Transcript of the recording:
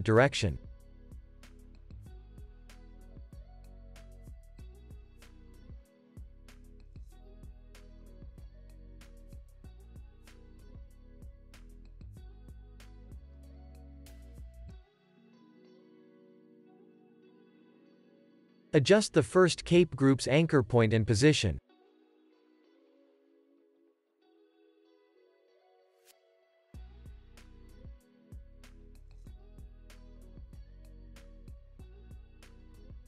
Direction. Adjust the first cape group's anchor point and position.